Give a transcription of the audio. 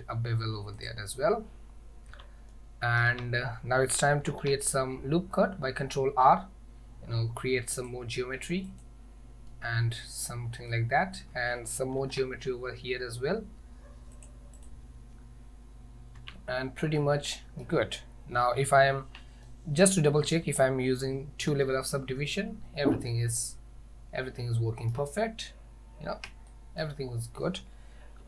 a bevel over there as well. And now it's time to create some loop cut by Control R, create some more geometry and something like that, and some more geometry over here as well, and pretty much good. Now if I am just to double check, if I'm using 2 level of subdivision, everything is working perfect. Everything was good.